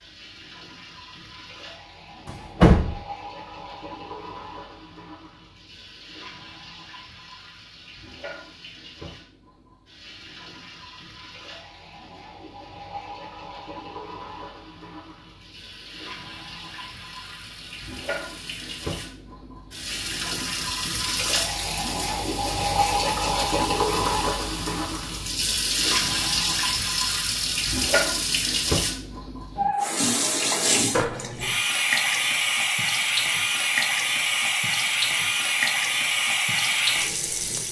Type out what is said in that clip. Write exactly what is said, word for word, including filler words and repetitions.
(no speech)